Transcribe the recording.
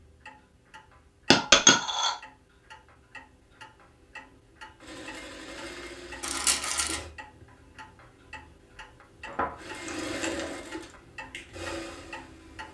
(no speech)